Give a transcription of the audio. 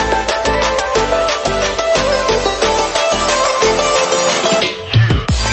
(no speech)